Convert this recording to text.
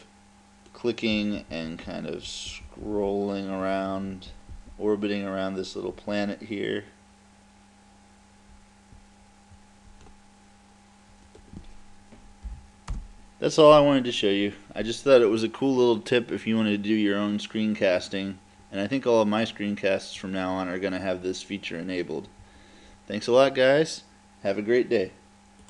clicking and kind of scrolling around, orbiting around this little planet here. That's all I wanted to show you. I just thought it was a cool little tip if you want to do your own screencasting, and I think all of my screencasts from now on are going to have this feature enabled. Thanks a lot, guys. Have a great day.